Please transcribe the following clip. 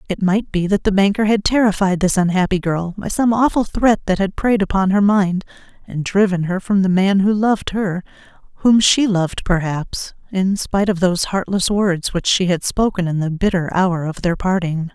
It might be that the banker had terrified this unhappy girl by some awful threat that had preyed upon her mind, and driven her from the man who loved her, whom she loved perhaps, in spite of those heartless words which she had spoken in the bitter hour of their parting.